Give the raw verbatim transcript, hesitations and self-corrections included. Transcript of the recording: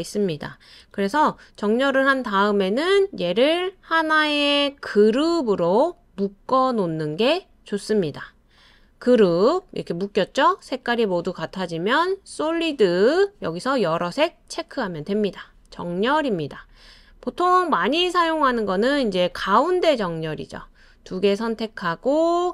있습니다. 그래서 정렬을 한 다음에는 얘를 하나의 그룹으로 묶어 놓는 게 좋습니다. 그룹 이렇게 묶였죠? 색깔이 모두 같아지면 솔리드 여기서 여러 색 체크하면 됩니다. 정렬입니다. 보통 많이 사용하는 거는 이제 가운데 정렬이죠. 두 개 선택하고